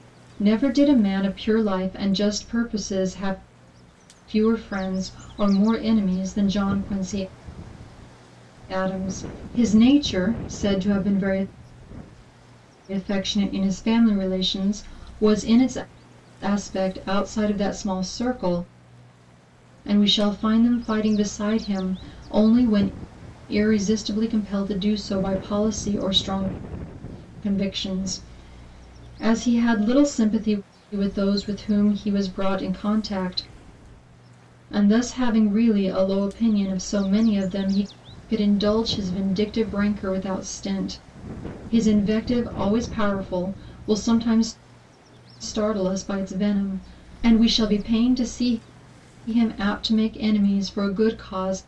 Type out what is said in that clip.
Never did a man of pure life and just purposes have fewer friends or more enemies than John Quincy Adams. His nature, said to have been very affectionate in his family relations, was in its aspect outside of that small circle, and we shall find them fighting beside him only when irresistibly compelled to do so by policy or strong convictions. As he had little sympathy with those with whom he was brought in contact, and thus having really a low opinion of so many of them, he could indulge his vindictive rancor without stint. His invective, always powerful, will sometimes startle us by its venom, and we shall be pained to see him apt to make enemies for a good cause